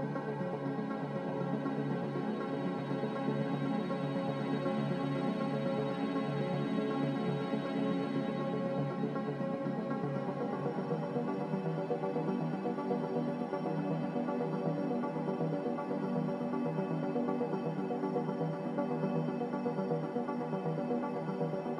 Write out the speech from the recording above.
(no speech)